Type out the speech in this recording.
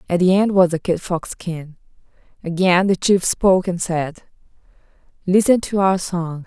At the end was the Kit Fox king. Again the chief spoke and said, "Listen to our song.